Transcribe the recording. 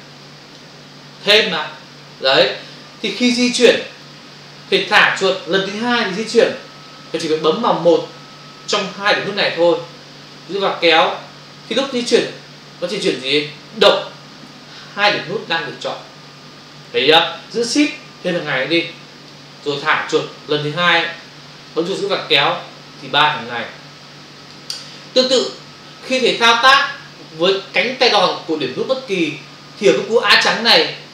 thêm mà. Đấy, thì khi di chuyển thì thả chuột lần thứ 2 thì di chuyển thì chỉ cần bấm vào một trong 2 điểm nút này thôi. Ví dụ vào kéo thì lúc di chuyển nó chỉ chuyển gì? Động 2 điểm nút đang được chọn. Thấy chưa? Giữ shift thêm hàng ngày đi. Rồi thả chuột lần thứ 2 bấm chuột giữ và kéo thì 3 hàng ngày. Tương tự khi thể thao tác với cánh tay đòn của điểm nút bất kỳ thì ở cái cú A trắng này